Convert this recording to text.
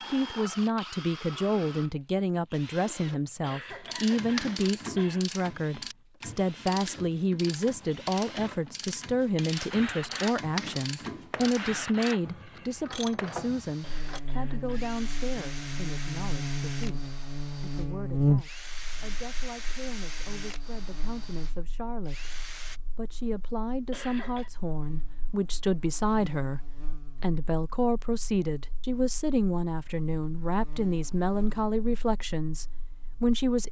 Keith was not to be cajoled into getting up and dressing himself, even to beat Susan's record. Steadfastly he resisted all efforts to stir him into interest or action, and a dismayed, disappointed Susan had to go downstairs in acknowledged defeat. At the word attack, a death-like paleness overspread the countenance of Charlotte, but she applied to some hartshorn which stood beside her, and Belcour proceeded. She was sitting one afternoon wrapped in these melancholy reflections, when she was